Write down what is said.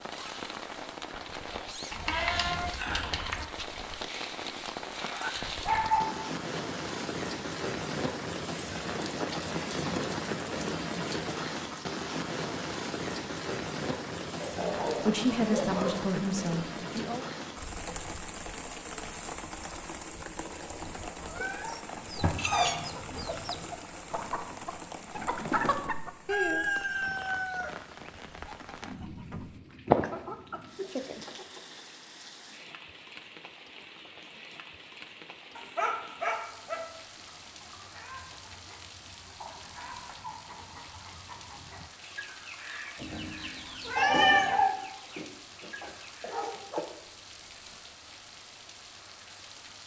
which he had established for himself.